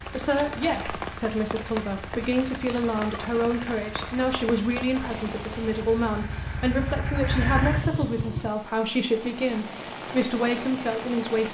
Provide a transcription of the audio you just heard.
"Sir, yes," said Mrs. Tulliver, beginning to feel alarmed at her own courage, now she was really in presence of the formidable man, and reflecting that she had not settled with herself how she should begin. Mr. Wakem felt in his way